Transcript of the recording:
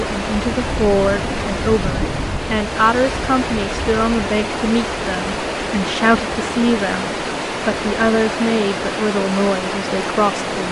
into the ford and over it, and Otter's company stood on the bank to meet them, and shouted to see them, but the others made but little noise as they crossed the